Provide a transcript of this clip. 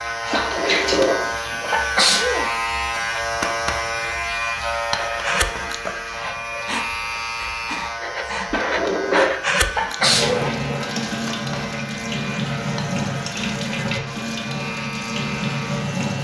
(no speech)